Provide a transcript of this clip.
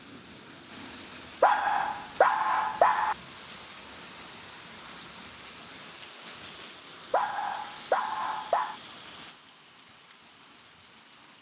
(no speech)